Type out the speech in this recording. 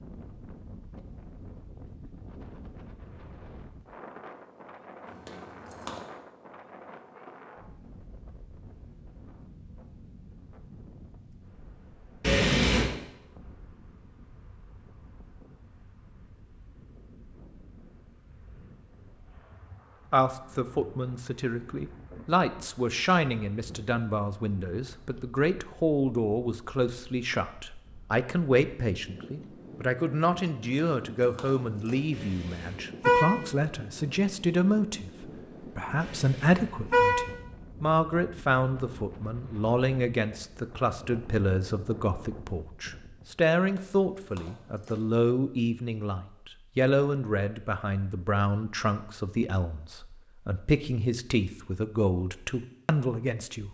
asked the footman satirically. Lights were shining in Mr. Dunbar's windows, but the great hall door was closely shut. "I can wait patiently, but I could not endure to go home and leave you, Madge." The clerk's letter suggested a motive, perhaps an adequate motive. Margaret found the footman lolling against the clustered pillars of the Gothic porch, staring thoughtfully at the low evening light, yellow and red behind the brown trunks of the elms, and picking his teeth with a gold tooth. "Candle against you,"